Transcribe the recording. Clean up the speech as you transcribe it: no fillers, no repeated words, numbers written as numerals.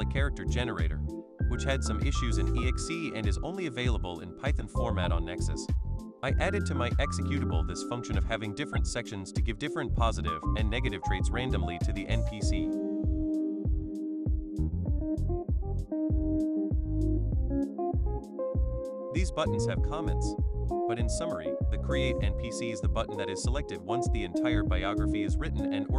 a character generator, which had some issues in exe and is only available in Python format on Nexus. I added to my executable this function of having different sections to give different positive and negative traits randomly to the NPC. These buttons have comments, but in summary, the Create NPC is the button that is selected once the entire biography is written and